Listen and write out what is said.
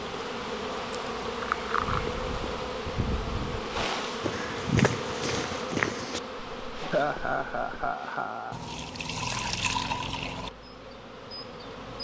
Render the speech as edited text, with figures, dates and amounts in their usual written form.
Ha ha ha ha ha.